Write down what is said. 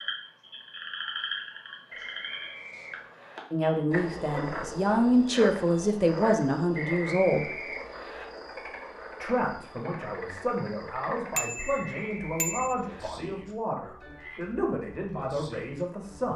Out in Leaf then, as young and cheerful as if they wasn't 100 years old. Traps from which I was suddenly aroused by plunging into a large body of water, illuminated by the rays of the sun.